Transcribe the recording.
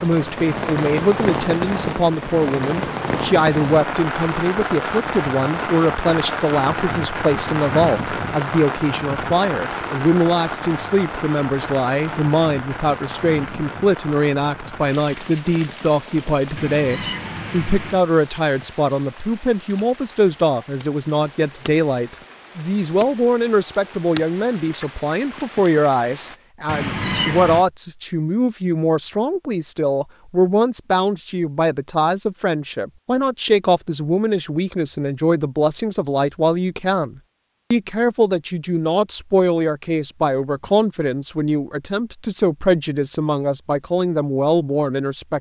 the most faithful maid was in attendance upon the poor woman. She either wept in company with the afflicted one, or replenished the lamp which was placed in the vault, as the occasion required. And when relaxed in sleep the members lie, the mind without restraint can flit and reenact by night the deeds that occupied the day. We picked out a retired spot on the poop, and Eumolpus dozed off, as it was not yet daylight. These well-born and respectable young men be so pliant before your eyes, and what ought to move you more strongly still, were once bound to you by the ties of friendship. Why not shake off this womanish weakness and enjoy the blessings of light while you can? Be careful that you do not spoil your case by overconfidence when you attempt to sow prejudice among us by calling them well-born and respectable.